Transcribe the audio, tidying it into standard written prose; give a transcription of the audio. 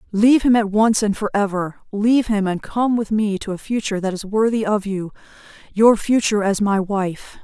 Leave him at once and forever. Leave him and come with me to a future that is worthy of you, your future as my wife.